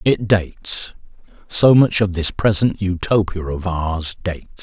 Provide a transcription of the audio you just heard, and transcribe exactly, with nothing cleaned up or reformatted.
It dates. So much of this present utopia of ours dates.